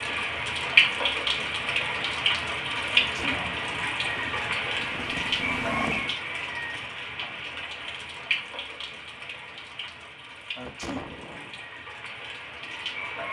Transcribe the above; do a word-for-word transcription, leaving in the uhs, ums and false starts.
Okay.